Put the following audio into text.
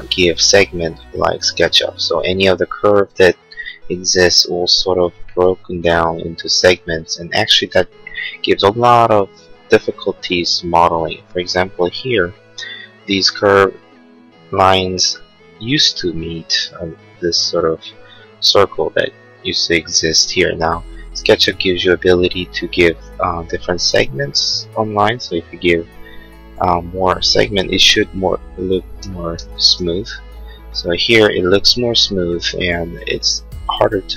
give segment like SketchUp. So any of the curve that exists will sort of broken down into segments, and actually that gives a lot of difficulties modeling. For example, here these curved lines used to meet this sort of circle that used to exist here. Now SketchUp gives you ability to give different segments online, so if you give more segment, it should look more smooth. So here it looks more smooth, and it's harder to